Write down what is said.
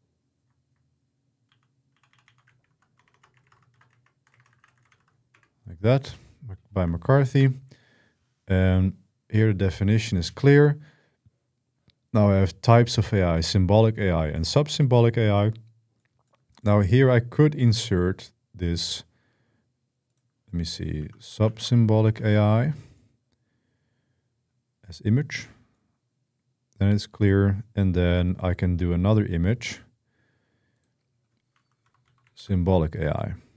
Like that, by McCarthy. And here the definition is clear. Now I have types of AI, symbolic AI and sub-symbolic AI. Now here I could insert this, let me see, sub-symbolic AI as image. Then it's clear, and then I can do another image, symbolic AI.